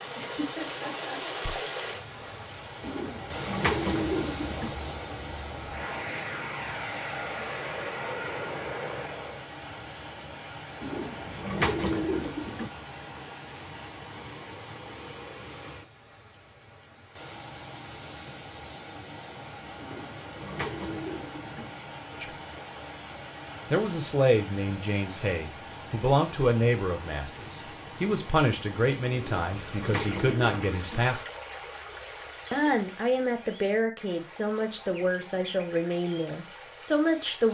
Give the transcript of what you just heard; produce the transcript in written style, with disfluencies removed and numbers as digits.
There was a slave named James Hay, who belonged to a neighbor of master's. He was punished a great many times because he could not get his task. Done. I am at the barricade. So much the worse. I shall remain there. So much the